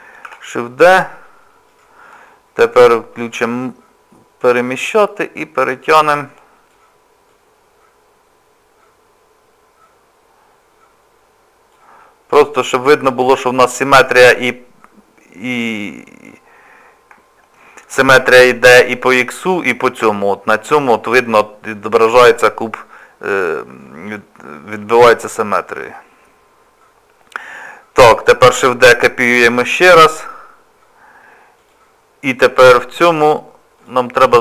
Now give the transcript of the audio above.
Shift-D. Тепер включимо переміщати і перетягнемо просто, щоб видно було, що в нас симетрія симетрія йде і по іксу, і по цьому. От на цьому от видно, відображається куб, відбивається симетрією. Так, тепер Shift-D копіюємо ще раз. І тепер в цьому нам треба